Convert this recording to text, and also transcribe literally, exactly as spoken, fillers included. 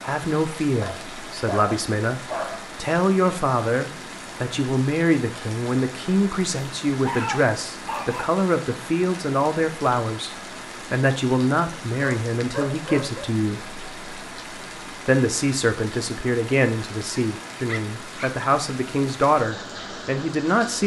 "Have no fear," said Labismena. "Tell your father that you will marry the king when the king presents you with a dress the color of the fields and all their flowers, and that you will not marry him until he gives it to you." Then the sea serpent disappeared again into the sea, that the house of the king's daughter, and he did not see